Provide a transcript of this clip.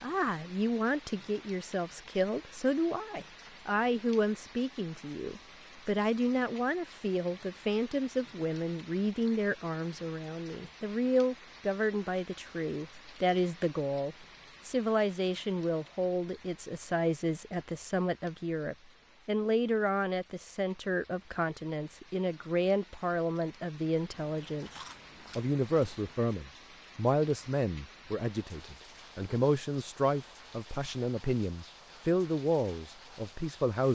Ah, you want to get yourselves killed? So do I who am speaking to you. But I do not want to feel the phantoms of women wreathing their arms around me. The real, governed by the true, that is the goal. Civilization will hold its assizes at the summit of Europe, and later on at the center of continents, in a grand parliament of the intelligence. Of universal ferment, mildest men were agitated, and commotion, strife of passion and opinion filled the walls of peaceful houses